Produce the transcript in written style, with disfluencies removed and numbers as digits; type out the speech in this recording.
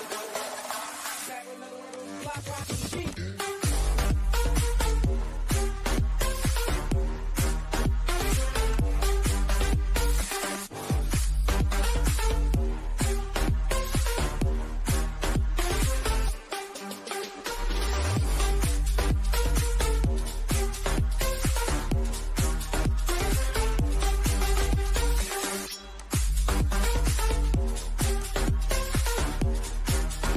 (no speech)